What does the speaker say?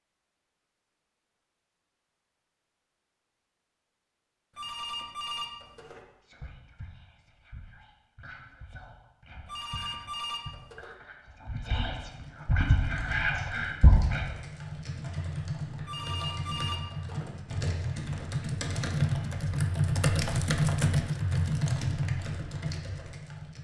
(no speech)